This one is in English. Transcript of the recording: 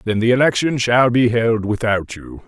then the election shall be held without you.